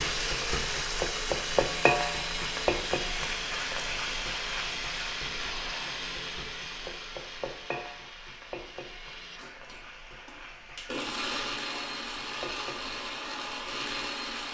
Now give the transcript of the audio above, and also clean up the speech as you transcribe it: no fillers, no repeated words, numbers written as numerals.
(no speech)